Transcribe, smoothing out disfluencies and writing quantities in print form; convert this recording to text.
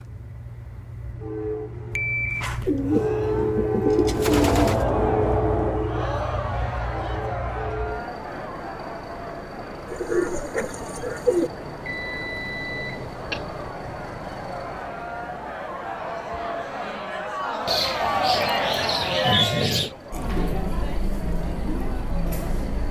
(no speech)